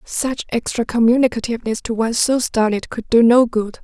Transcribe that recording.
Such extra communicativeness to one so stolid could do no good.